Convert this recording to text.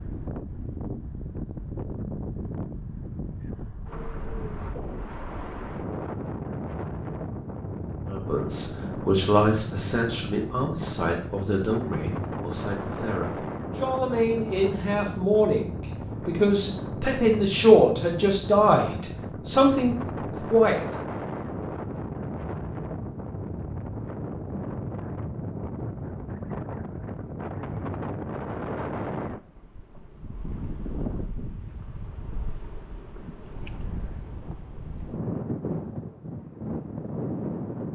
Birds, which lies essentially outside of the domain of psychotherapy. Charlemagne in half mourning because Pepin the Short had just died. Something quiet.